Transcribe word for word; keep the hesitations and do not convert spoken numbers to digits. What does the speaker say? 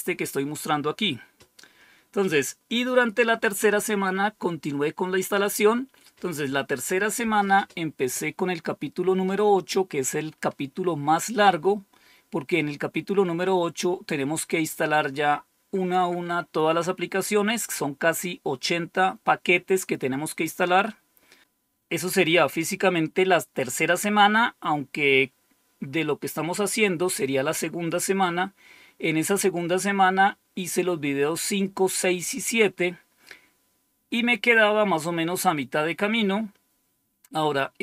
este que estoy mostrando aquí. Entonces, y durante la tercera semana continué con la instalación. Entonces, la tercera semana empecé con el capítulo número ocho, que es el capítulo más largo, porque en el capítulo número ocho tenemos que instalar ya una a una todas las aplicaciones. Son casi ochenta paquetes que tenemos que instalar. Eso sería físicamente la tercera semana, aunque de lo que estamos haciendo sería la segunda semana. En esa segunda semana hice los videos cinco, seis y siete y me quedaba más o menos a mitad de camino. Ahora,